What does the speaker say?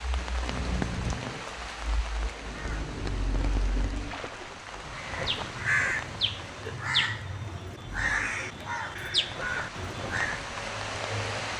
(no speech)